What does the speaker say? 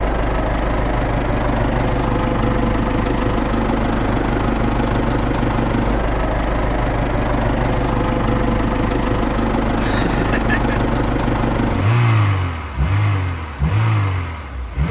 (no speech)